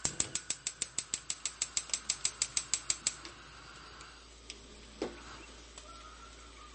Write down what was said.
(no speech)